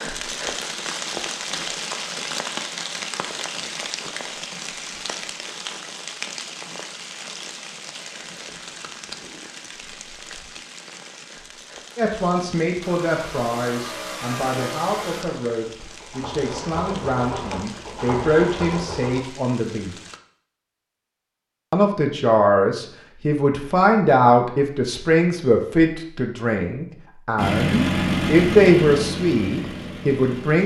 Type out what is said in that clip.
At once made for their prize, and by the half of a rope which they slung round him, they brought him safe on the beach. One of the jars he would find out if the springs were fit to drink, and if they were sweet, he would bring